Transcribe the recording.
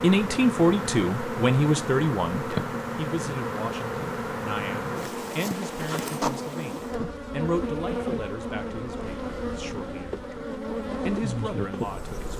In 1842, when he was 31, he visited Washington, Niagara, and his parents in Pennsylvania, and wrote delightful letters back to his grandparents shortly after. And his brother-in-law took his